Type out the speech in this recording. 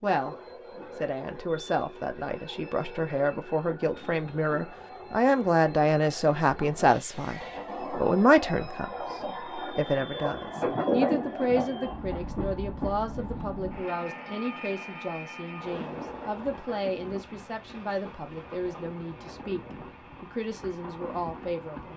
"Well," said Anne to herself that night as she brushed her hair before her gilt framed mirror, "I am glad Diana is so happy and satisfied. But when my turn comes, if it ever does." Neither the praise of the critics nor the applause of the public aroused any trace of jealousy in James. Of the play and its reception by the public there is no need to speak. The criticisms were all favourable.